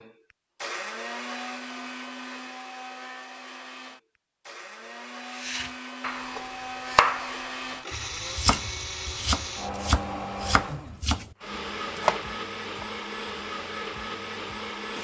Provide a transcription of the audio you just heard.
(no speech)